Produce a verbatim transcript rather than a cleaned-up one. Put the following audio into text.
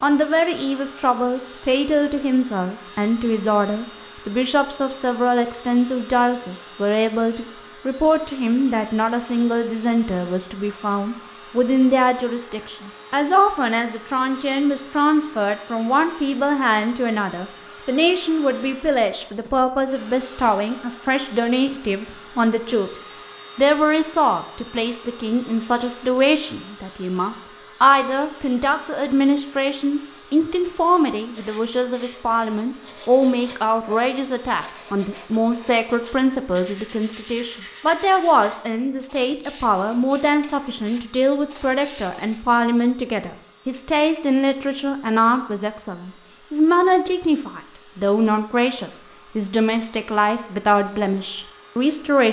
On the very eve of troubles fatal to himself and to his order, the bishops of several extensive dioceses were able to report to him that not a single dissenter was to be found within their jurisdiction. As often as the truncheon was transferred from one feeble hand to another, the nation would be pillaged for the purpose of bestowing a fresh donative on the troops. They were resolved to place the king in such a situation that he must either conduct the administration in conformity with the wishes of his Parliament, or make outrageous attacks on the most sacred principles of the constitution. But there was in the state a power more than sufficient to deal with Protector and Parliament together. His taste in literature and art was excellent, his manner dignified, though not gracious, his domestic life without blemish. Restoration